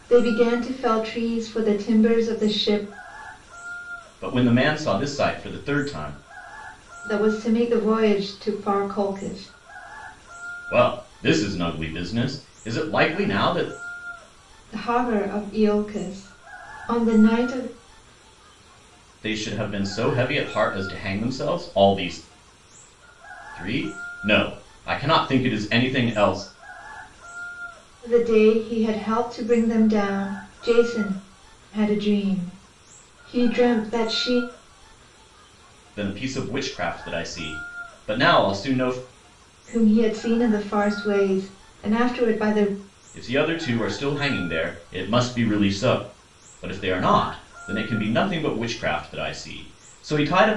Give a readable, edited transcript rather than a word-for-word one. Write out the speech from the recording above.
They began to fell trees for the timbers of the ship. But when the man saw this sight for the third time, that was to make the voyage to far Colchis. Well, this is an ugly business. Is it likely now that the harbor of Iolcus, on the night of... They should have been so heavy at heart as to hang themselves, all these 3? No, I cannot think it is anything else. The day he had helped to bring them down, Jason had a dream. He dreamt that she... Then a piece of witchcraft that I see. But now I'll soon know... Whom he had seen in the forest ways, and afterward by the... If the other 2 are still hanging there, it must be really so. But if they are not, then it can be nothing but witchcraft that I see. So he tied up